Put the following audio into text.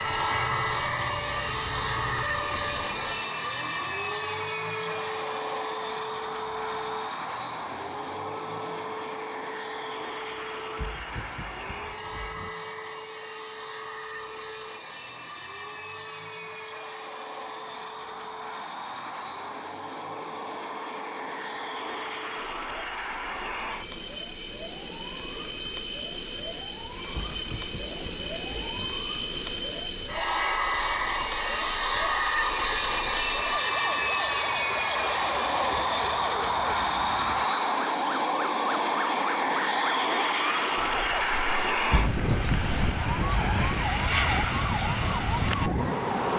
(no speech)